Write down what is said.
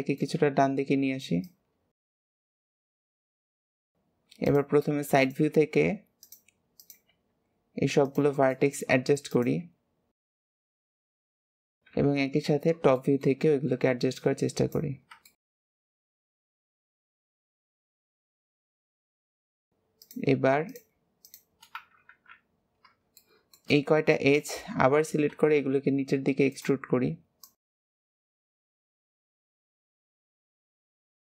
একে কিছুটা ডান দিকে নিয়ে আসি। এবার প্রথমে সাইড ভিউ থেকে এই সবগুলো ভার্টেক্স অ্যাডজাস্ট করি এবং একই সাথে টপ ভিউ থেকে ওইগুলোকে অ্যাডজাস্ট করার চেষ্টা করি। এবার এই কয়টা এজ আবার সিলেক্ট করে এগুলোকে নিচের দিকে এক্সট্রুড করি।